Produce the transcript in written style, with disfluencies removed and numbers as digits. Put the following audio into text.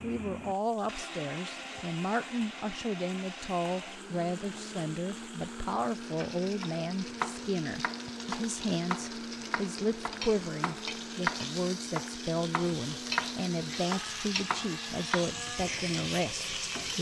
We were all upstairs when Martin ushered in the tall, rather slender, but powerful old man, Skinner. His hands, his lips quivering with the words that spelled ruin, and advanced to the chief as though expecting arrest.